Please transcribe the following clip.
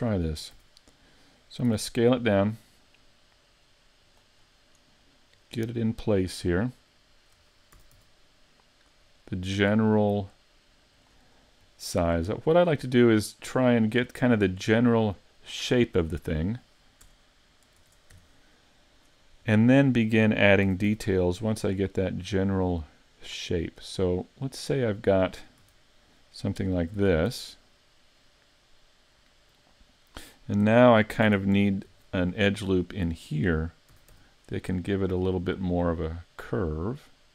try this. So I'm going to scale it down, get it in place here. The general size. What I like to do is try and get kind of the general shape of the thing, and then begin adding details once I get that general shape. So let's say I've got something like this, and now I kind of need an edge loop in here that can give it a little bit more of a curve.